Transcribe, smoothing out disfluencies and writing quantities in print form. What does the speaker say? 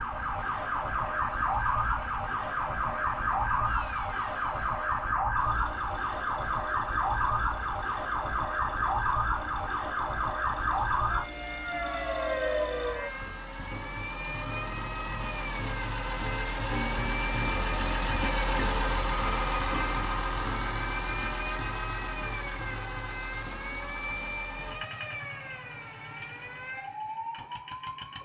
(no speech)